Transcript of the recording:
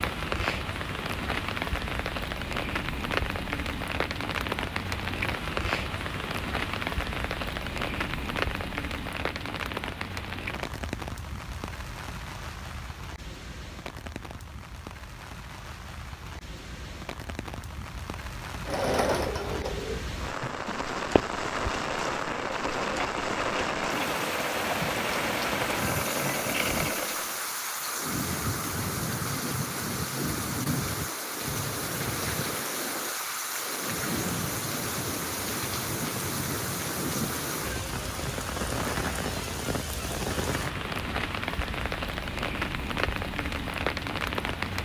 (no speech)